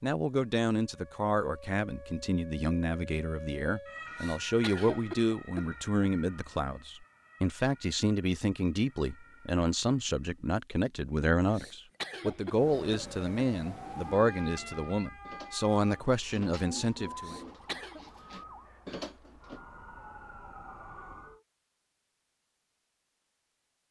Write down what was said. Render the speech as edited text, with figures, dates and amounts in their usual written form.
Now we'll go down into the car or cabin, continued the young navigator of the air, and I'll show you what we do when we're touring amid the clouds. In fact, he seemed to be thinking deeply, and on some subject not connected with aeronautics. What the goal is to the man, the bargain is to the woman. So on the question of incentive to